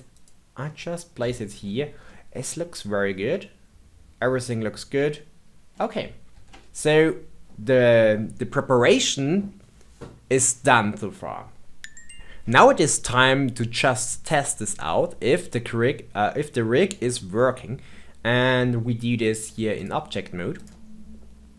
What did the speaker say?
I just place it here. It looks very good. Everything looks good. Okay, so the preparation is done so far. Now it is time to just test this out if the rig is working, and we do this here in object mode.